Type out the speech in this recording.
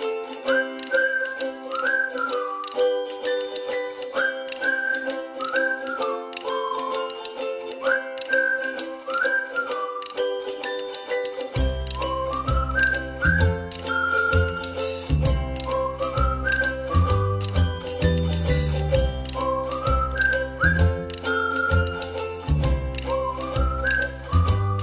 (no speech)